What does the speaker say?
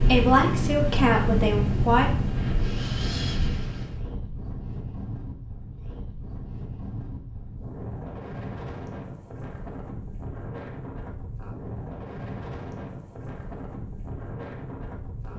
A black silk cat with a white